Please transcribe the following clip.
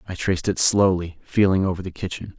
I traced it slowly, feeling over the kitchen.